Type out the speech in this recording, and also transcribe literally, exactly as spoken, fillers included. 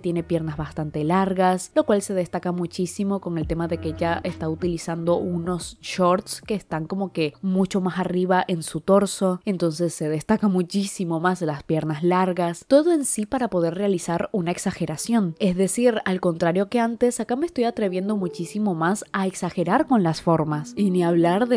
tiene piernas bastante largas, lo cual se destaca muchísimo con el tema de que ella está utilizando unos shorts que están como que mucho más arriba en su torso, entonces se destaca muchísimo más las piernas largas, todo en sí para poder realizar una exageración. Es decir, al contrario que antes, acá me estoy atreviendo muchísimo más a exagerar con las formas, y ni hablar de